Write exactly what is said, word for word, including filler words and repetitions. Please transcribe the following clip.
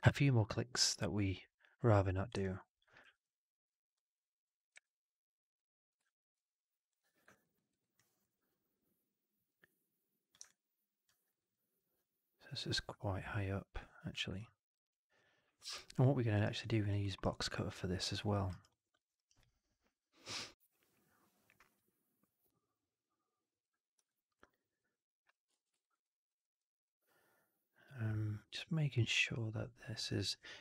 a few more clicks that we rather not do. This is quite high up, actually. And what we're going to actually do, we're going to use box cutter for this as well. Um, just making sure that this is